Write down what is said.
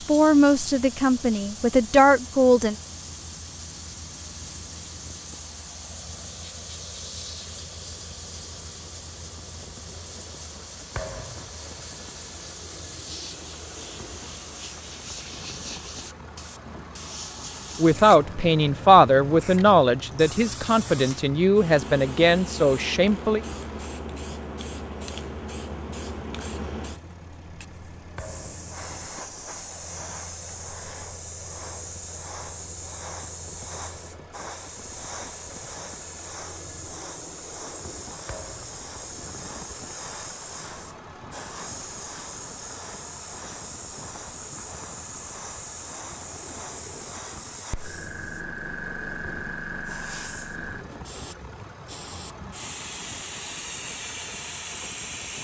foremost of the company with a dark golden without paining Father with the knowledge that his confidence in you has been again so shamefully.